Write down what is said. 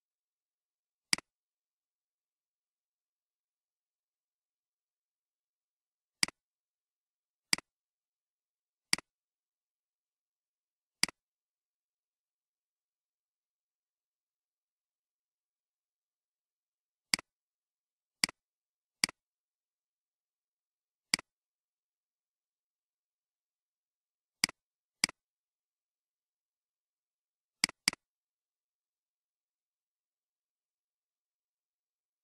(no speech)